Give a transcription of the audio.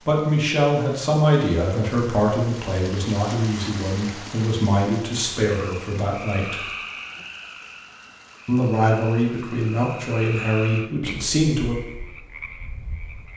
But Michelle had some idea that her part of the play was not an easy one and was minded to spare her for that night. And the rivalry between Mountjoy and Harry, which had seemed to have